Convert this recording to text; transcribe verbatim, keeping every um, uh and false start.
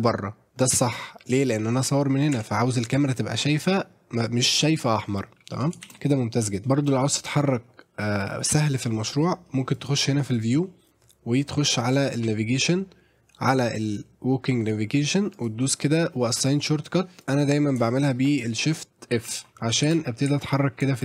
بره، ده الصح. ليه؟ لان انا اصور من هنا فعاوز الكاميرا تبقى شايفه مش شايفه احمر. تمام كده ممتاز جدا. برضو لو عاوز تتحرك آه سهل في المشروع ممكن تخش هنا في الفيو وتخش على النافيجيشن على الووكينج نافيجيشن وتدوس كده واساين شورت كات. انا دايما بعملها بالشيفت اف عشان ابتدي اتحرك كده في